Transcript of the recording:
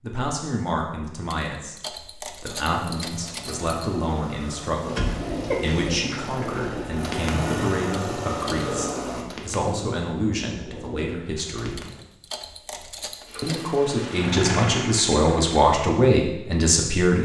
The passing remark in the Timaeus that Athens was left alone in a struggle in which she conquered and became the liberator of Greece is also an allusion to the later history. In the course of ages, much of the soil was washed away and disappeared